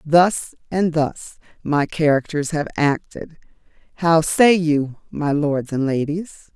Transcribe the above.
Thus and thus my characters have acted. How say you, my lords and ladies?